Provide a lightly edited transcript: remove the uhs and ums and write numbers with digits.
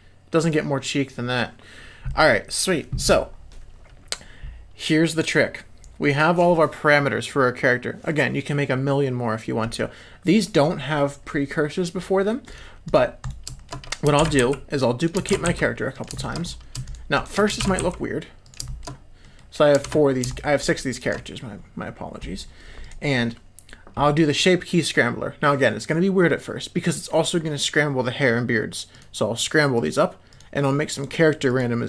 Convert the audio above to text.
Doesn't get more cheek than that. Alright, sweet. So, here's the trick. We have all of our parameters for our character. Again, you can make 1,000,000 more if you want to. These don't have precursors before them, but what I'll do is I'll duplicate my character a couple times. Now, first this might look weird. So I have 6 of these characters, my apologies. And I'll do the shape key scrambler. Now again, it's going to be weird at first because it's also going to scramble the hair and beards. So I'll scramble these up and I'll make some character randomization.